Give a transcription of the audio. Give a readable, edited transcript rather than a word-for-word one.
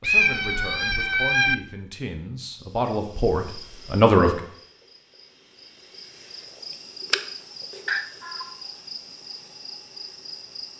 A servant returned with corned beef in tins, a bottle of port, another of...